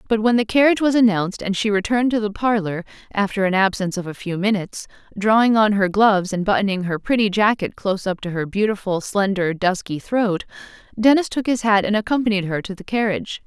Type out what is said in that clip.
But when the carriage was announced and she returned to the parlor, after an absence of a few minutes, drawing on her gloves and buttoning her pretty jacket close up to her beautiful, slender, dusky throat, Dennis took his hat and accompanied her to the carriage.